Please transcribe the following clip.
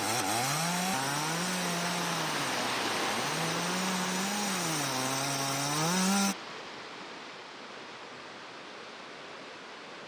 (no speech)